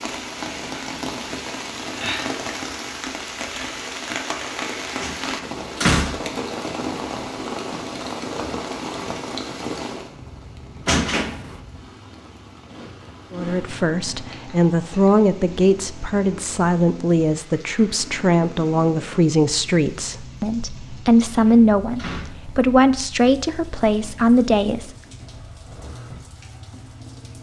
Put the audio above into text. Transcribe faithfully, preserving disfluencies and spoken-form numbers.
At first, and the throng at the gates parted silently as the troops tramped along the freezing streets. And summoned no one, but went straight to her place on the dais,